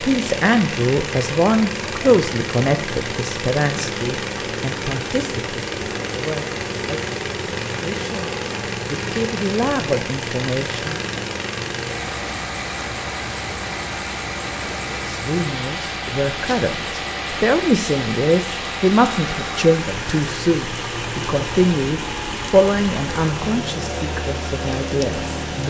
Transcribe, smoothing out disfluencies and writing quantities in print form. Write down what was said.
Prince Andrew, as one closely connected to Speransky and participated in the work of education, would give reliable information. Rumors were current. The only thing is, we mustn't have children too soon, he continued, following an unconscious sequence of ideas.